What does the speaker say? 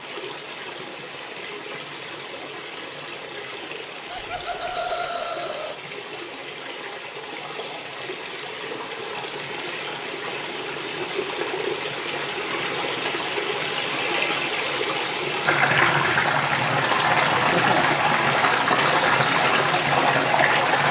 (no speech)